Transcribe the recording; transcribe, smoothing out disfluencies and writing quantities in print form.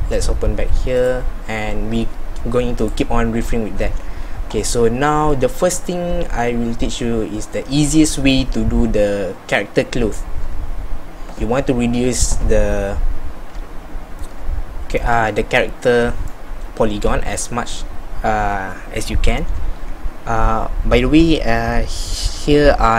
let's open back here, and we going to keep on referring with that. Okay, so now the first thing I will teach you is the easiest way to do the character cloth. You want to reduce the character polygon as much as you can. By the way, here are